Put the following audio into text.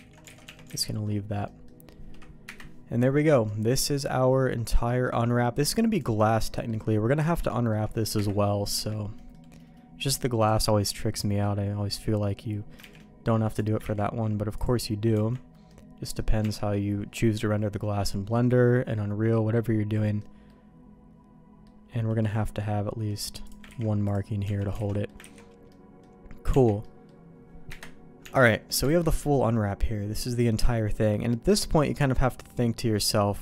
Just gonna leave that. And there we go. This is our entire unwrap. This is gonna be glass technically. We're gonna have to unwrap this as well, so just the glass always tricks me out. I always feel like you don't have to do it for that one, but of course you do. Just depends how you choose to render the glass in Blender and Unreal, whatever you're doing. And we're gonna have to have at least one marking here to hold it. Cool. Alright, so we have the full unwrap here. This is the entire thing. And at this point you kind of have to think to yourself,